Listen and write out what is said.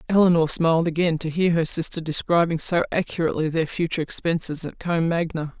Eleanor smiled again to hear her sister describing so accurately their future expenses at Combe Magna.